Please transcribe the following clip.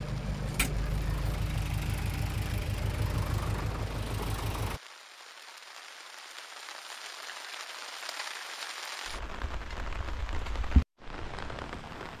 (no speech)